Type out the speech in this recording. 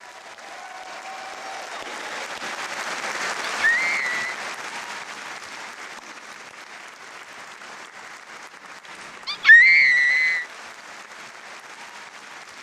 (no speech)